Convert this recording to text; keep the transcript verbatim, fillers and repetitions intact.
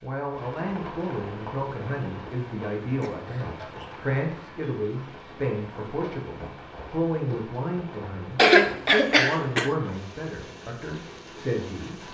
Well, a land clothed in milk and honey is the ideal right now. France, Italy, Spain for Portugal. Flowing with wine for honey. Such water gourmets better, Doctor, said he.